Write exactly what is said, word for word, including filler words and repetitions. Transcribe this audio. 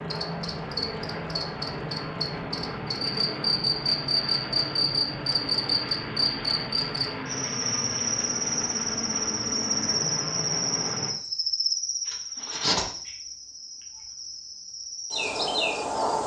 (no speech)